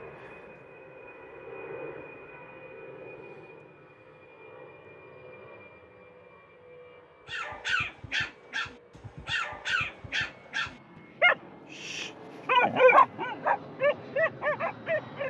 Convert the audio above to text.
(no speech)